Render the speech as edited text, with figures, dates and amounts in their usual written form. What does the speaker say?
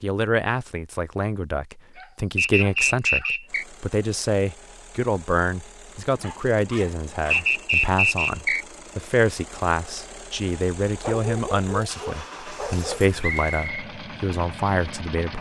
The illiterate athletes like Languedoc think he's getting eccentric, but they just say, "Good old Byrne, he's got some queer ideas in his head," and pass on. The Pharisee class, gee, they ridicule him unmercifully, and his face would light up. He was on fire to debate a